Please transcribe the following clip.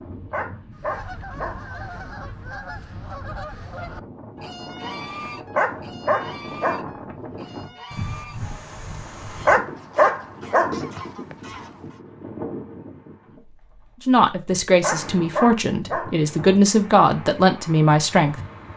Not if this grace is to me fortuned, it is the goodness of God that lent to me my strength.